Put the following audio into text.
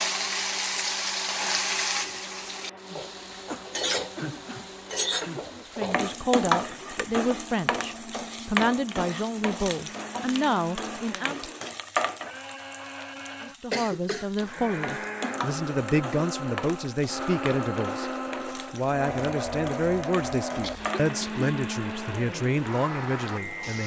The strangers called out that they were French, commanded by Jean Ribault, and now in the harvest of their folly. Listen to the big guns from the boats as they speak at intervals. Why, I can understand the very words they speak. Had splendid troops that he had trained long and rigidly, and they